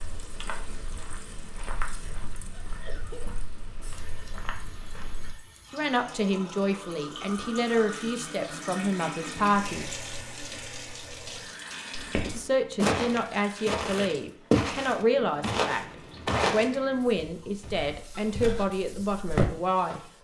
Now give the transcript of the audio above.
She ran up to him joyfully, and he led her a few steps from her mother's party. The searchers do not as yet believe, cannot realise the fact, that Gwendolyn Wynne is dead and her body at the bottom of the Wye.